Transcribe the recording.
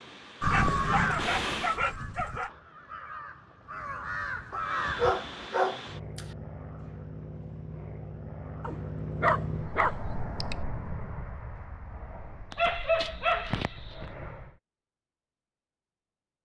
(no speech)